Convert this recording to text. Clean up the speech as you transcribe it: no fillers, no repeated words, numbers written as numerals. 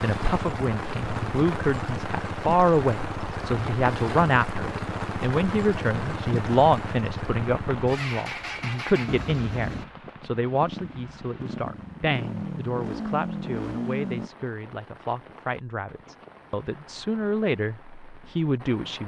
Then a puff of wind came and blew Curdken's hat far away, so that he had to run after it, and when he returned, she had long finished putting up her golden log, and he couldn't get any herring. So they watched the geese till it was dark. Bang! The door was clapped to, and away they scurried like a flock of frightened rabbits. So that sooner or later, he would do what she